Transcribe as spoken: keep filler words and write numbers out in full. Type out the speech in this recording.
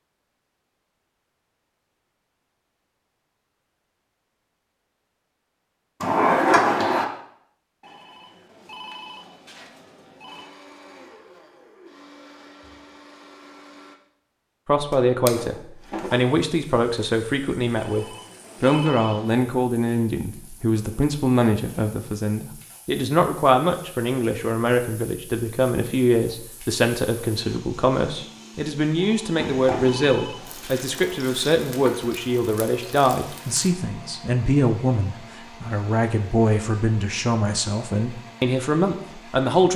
Crossed by the equator, and in which these products are so frequently met with. Joam Garral then called in an Indian, who was the principal manager of the fazenda. It does not require much for an English or American village to become in a few years the centre of considerable commerce. It has been used to make the word Brazil as descriptive of certain woods which yield a reddish dye. And see things, and be a woman, not a ragged boy forbidden to show myself, and... in here for a month, and the whole